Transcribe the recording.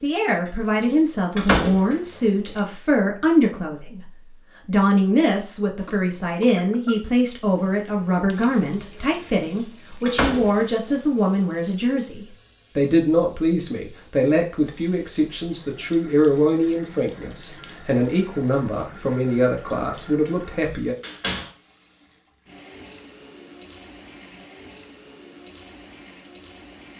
The heir provided himself with a warm suit of fur underclothing. Donning this with the furry side in, he placed over it a rubber garment, tight-fitting, which he wore just as a woman wears a jersey. They did not please me. They lacked, with few exceptions, the true Erewhonian frankness, and an equal number from any other class would have looked happier.